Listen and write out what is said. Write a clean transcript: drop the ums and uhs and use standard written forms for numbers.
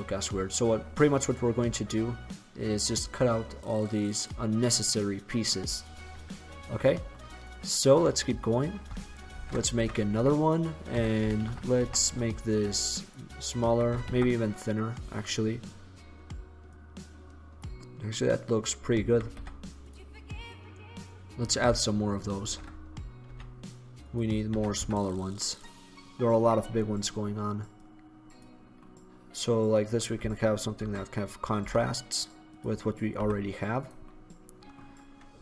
That's weird. So pretty much what we're going to do is just cut out all these unnecessary pieces. Okay, so let's keep going. Let's make another one, and let's make this smaller, maybe even thinner. Actually that looks pretty good. Let's add some more of those. We need more smaller ones. There are a lot of big ones going on. So like this, we can have something that kind of contrasts with what we already have.